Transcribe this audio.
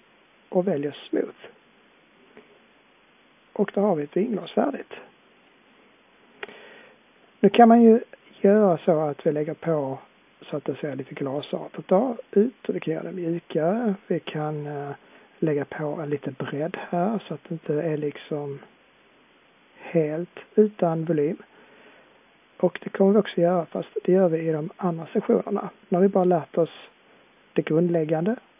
och väljer smooth. Och då har vi ett vinglas färdigt. Nu kan man ju göra så att vi lägger på så att det ser lite glasartat ut. Och vi kan göra det mjukare. Vi kan lägga på en lite bredd här så att det inte är liksom helt utan volym. Och det kommer vi också göra, fast det gör vi i de andra sektionerna. Nu har vi bara lärt oss det grundläggande